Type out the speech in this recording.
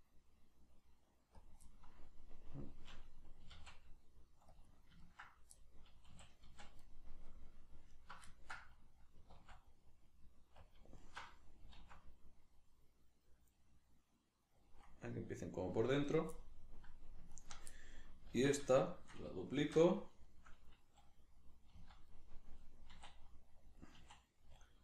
Que empiecen como por dentro, y esta la duplico